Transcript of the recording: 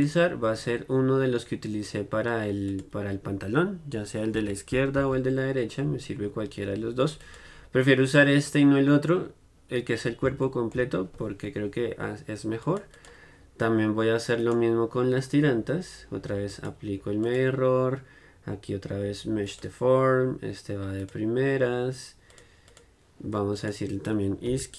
va a ser uno de los que utilicé para el pantalón, ya sea el de la izquierda o el de la derecha, me sirve cualquiera de los dos. Prefiero usar este y no el otro, el que es el cuerpo completo, porque creo que es mejor. También voy a hacer lo mismo con las tirantas. Otra vez aplico el mirror, aquí otra vez mesh deform, este va de primeras. Vamos a decirle también izquierda.